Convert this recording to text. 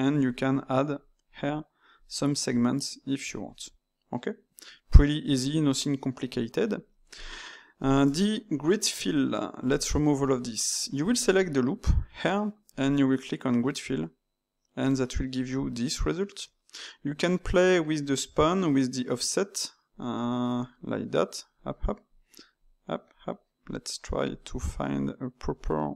and you can add here some segments if you want. Okay, pretty easy, nothing complicated. The grid fill, let's remove all of this. You will select the loop here and you will click on grid fill, and that will give you this result. You can play with the span, with the offset, like that, up, up, up, up. Let's try to find a proper